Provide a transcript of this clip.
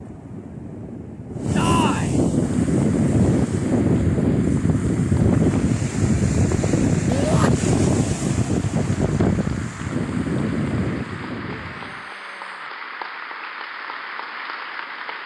(no speech)